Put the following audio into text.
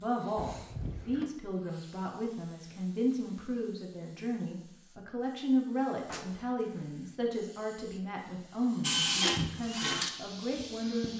Above all, these pilgrims brought with them as convincing proofs of their journey a collection of relics and talismans such as are to be met with only in peaceful countries, of great wonder and